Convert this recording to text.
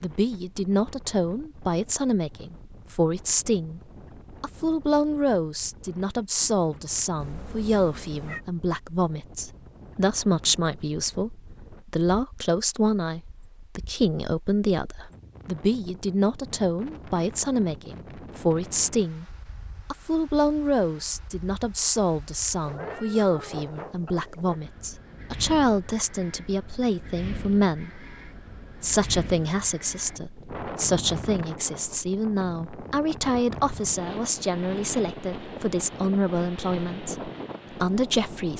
The bee did not atone by its honey making for its sting. A full blown rose did not absolve the sun for yellow fever and black vomit. Thus much might be useful. The lark closed one eye, the king opened the other. The bee did not atone by its honey making for its sting. A full blown rose did not absolve the sun for yellow fever and black vomit. A child destined to be a plaything for men. Such a thing has existed. Such a thing exists even now. A retired officer was generally selected for this honorable employment. Under Jeffreys